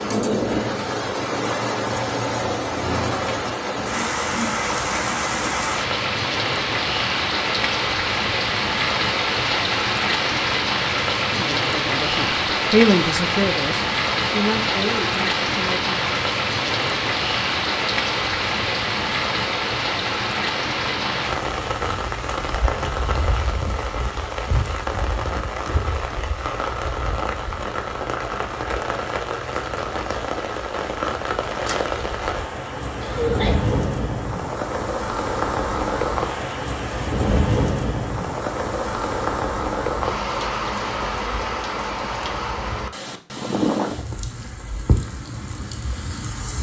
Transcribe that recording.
Failing to secure this, you must wait for the system open.